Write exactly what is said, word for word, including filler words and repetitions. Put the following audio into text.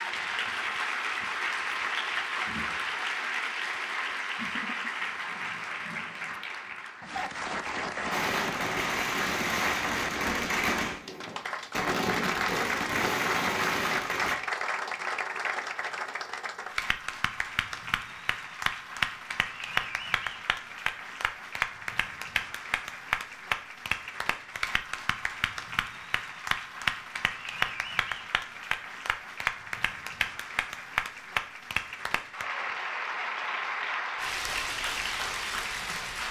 (no speech)